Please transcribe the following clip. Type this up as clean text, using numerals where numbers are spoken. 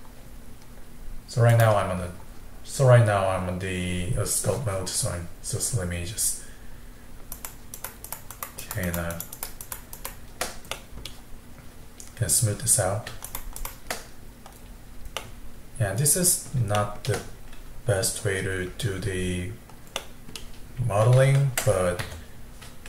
So right now I'm on the sculpt mode, so let me just can smooth this out. Yeah, this is not the best way to do the modeling, but